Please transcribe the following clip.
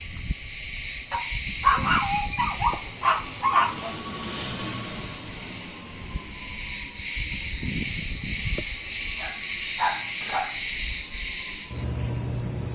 (no speech)